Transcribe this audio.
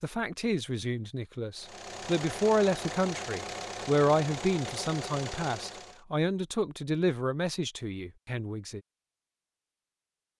"The fact is," resumed Nicholas, "that before I left the country, where I have been for some time past, I undertook to deliver a message to you, Kenwigsy."